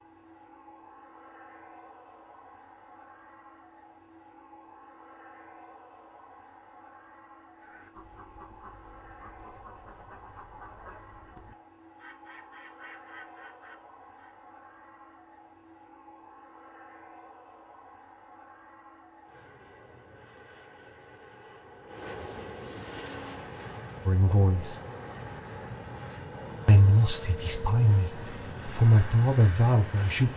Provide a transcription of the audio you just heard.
Voice. I must stay behind me, for my father vowed that I should